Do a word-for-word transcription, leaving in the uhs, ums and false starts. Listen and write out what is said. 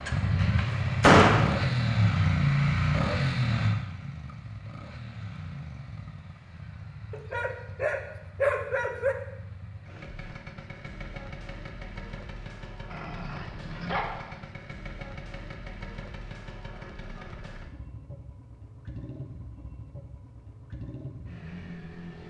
(no speech)